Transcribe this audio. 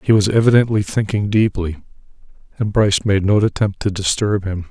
He was evidently thinking deeply, and Bryce made no attempt to disturb him.